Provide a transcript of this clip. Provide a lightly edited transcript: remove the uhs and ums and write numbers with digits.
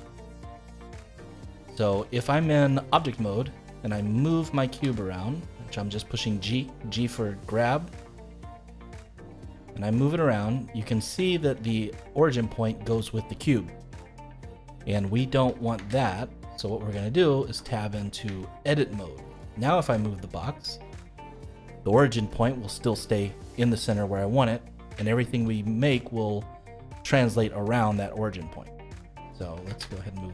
So if I'm in object mode and I move my cube around, which I'm just pushing G for grab, and I move it around, you can see that the origin point goes with the cube. And we don't want that. So what we're going to do is tab into edit mode. Now if I move the box, the origin point will still stay in the center where I want it, and everything we make will translate around that origin point. So let's go ahead and move